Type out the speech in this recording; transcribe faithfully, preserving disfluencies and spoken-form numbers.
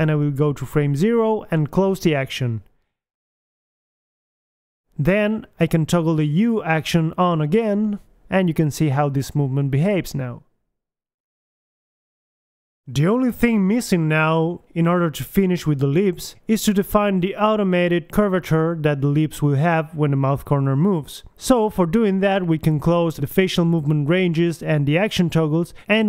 and I will go to frame zero and close the action. Then I can toggle the U action on again, and you can see how this movement behaves now. The only thing missing now, in order to finish with the lips, is to define the automated curvature that the lips will have when the mouth corner moves. So for doing that, we can close the facial movement ranges and the action toggles, and